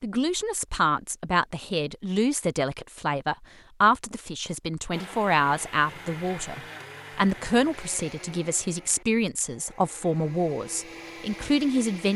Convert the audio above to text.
The glutinous parts about the head lose their delicate flavour after the fish has been 24 hours out of the water, and the Colonel proceeded to give us his experiences of former wars, including his adventures